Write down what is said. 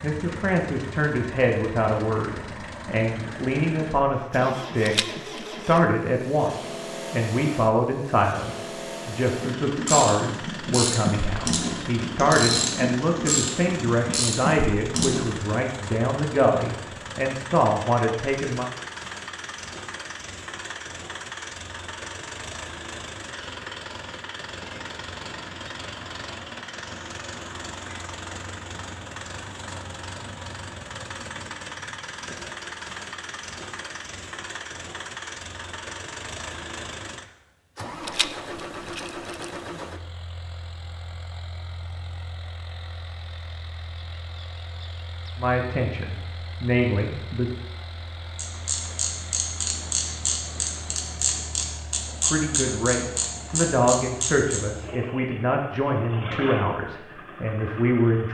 Mr. Francis turned his head without a word, and, leaning upon a stout stick, started at once, and we followed in silence, just as the stars were coming out. He started and looked in the same direction as I did, which was right down the gully, and saw what had taken my... my attention, namely the pretty good rate from the dog in search of us if we did not join him in 2 hours, and if we were in